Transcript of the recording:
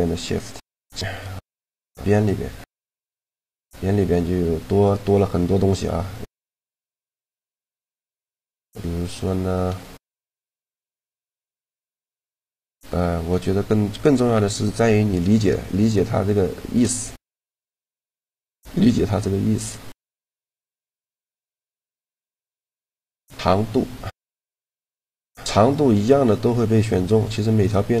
的 shift 边里边就多了很多东西啊，比如说呢，我觉得更重要的是在于你理解它这个意思，长度一样的都会被选中，其实每条边